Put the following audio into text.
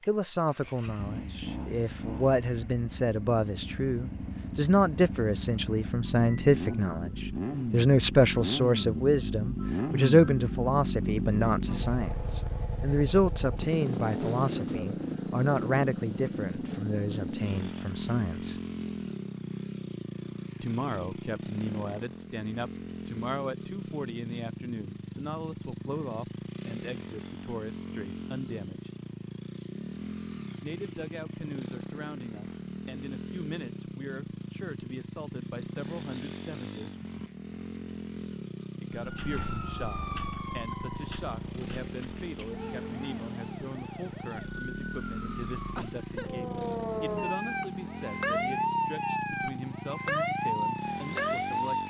Philosophical knowledge, if what has been said above is true, does not differ essentially from scientific knowledge. There is no special source of wisdom which is open to philosophy but not to science, and the results obtained by philosophy are not radically different from those obtained from science. "Tomorrow," Captain Nemo added, standing up, "tomorrow at 2:40 in the afternoon, the Nautilus will float off and exit the Torres Strait undamaged. Native dugout canoes are surrounding us, and in a few minutes we are sure to be assaulted by several hundred savages." It got a fearsome shock, and such a shock would have been fatal if Captain Nemo had thrown the full current from his equipment into this conducting cable. It could honestly be said that he had stretched between himself and his assailants a network of electricity